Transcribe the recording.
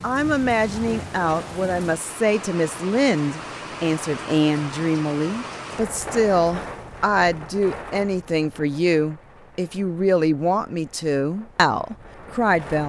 I'm imagining out what I must say to Miss Lind, answered Anne dreamily. But still, I'd do anything for you, if you really want me to. Ow, cried Belle.